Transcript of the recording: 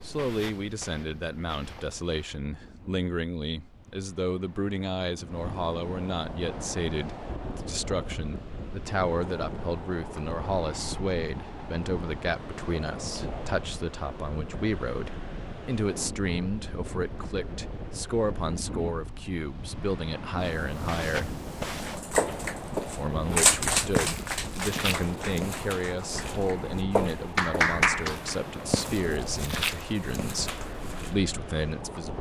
Slowly we descended that mount of desolation, lingeringly, as though the brooding eyes of Norhala were not yet sated with destruction. The tower that upheld Ruth and Norhala swayed, bent over the gap between us, touched the top on which we rode. Into it streamed, over it clicked, score upon score of cubes, building it higher and higher. The form on which we stood. Did the shrunken thing carry us, hold any unit of the metal monster except its spheres and tetrahedrons, at least within its visible